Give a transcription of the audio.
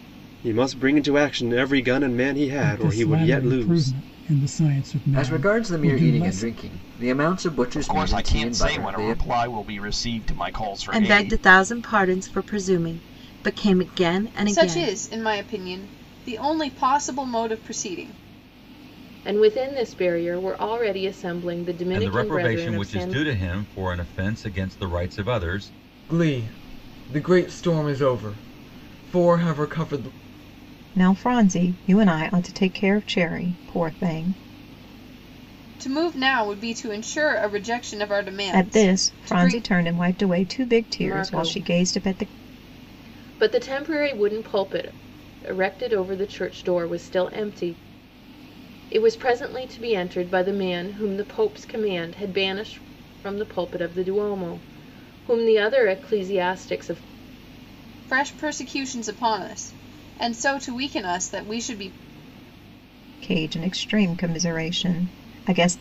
He must bring into action every gun and man he had, or he would yet lose. As regards the mere eating and drinking, the amounts of butcher's meat and tea and butter... Of course, I can't say when a reply will be received to my calls for aid. And begged 1,000 pardons for presuming, but came again and again. Such is, in my opinion, the only possible mode of proceeding. And within this barrier were already assembling the Dominican brethren of San... And the reprobation which is due to him for an offense against the rights of others. Glee, the great storm is over. 4 have recovered the... Now, Phronsie, you and I ought to take care of Cherry, poor thing. To move now would be to ensure a rejection of our demands. At this, Phronsie turned and wiped away 2 big tears while she gazed up at the... But the temporary wooden pulpit erected over the church door was still empty. It was presently to be entered by the man whom the Pope's command had banished from the pulpit of the Duomo, whom the other ecclesiastics of... Fresh persecutions upon us, and so to weaken us that we should be... Cage in extreme commiseration. I guess